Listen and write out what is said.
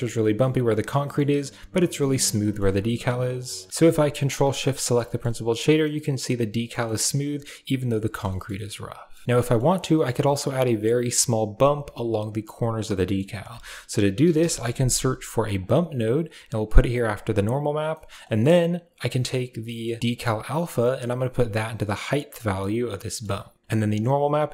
It's really bumpy where the concrete is, but it's really smooth where the decal is. So if I Control-Shift select the principled shader, you can see the decal is smooth even though the concrete is rough. Now if I want to, I could also add a very small bump along the corners of the decal. So to do this, I can search for a bump node, and we'll put it here after the normal map, and then I can take the decal alpha and I'm going to put that into the height value of this bump. And then the normal map,